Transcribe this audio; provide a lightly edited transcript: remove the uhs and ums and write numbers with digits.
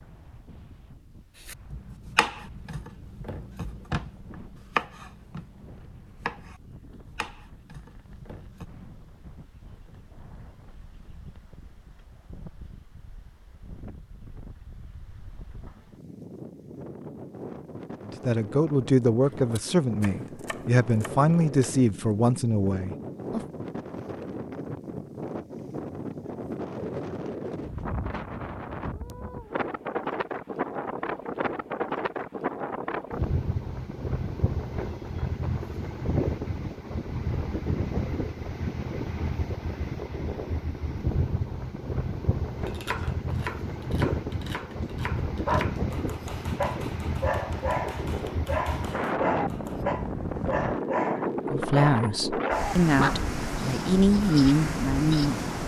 That a goat will do the work of a servant maid. You have been finely deceived for once in a way. Flowers. Ingat, ini, mani.